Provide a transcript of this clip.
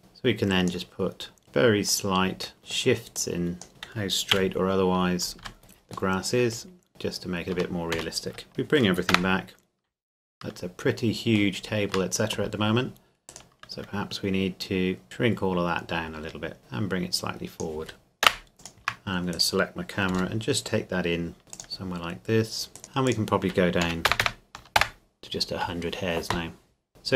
So we can then just put very slight shifts in how straight or otherwise the grass is, just to make it a bit more realistic. We bring everything back. That's a pretty huge table, etc. at the moment. So perhaps we need to shrink all of that down a little bit and bring it slightly forward. I'm going to select my camera and just take that in somewhere like this. And we can probably go down to just 100 hairs now.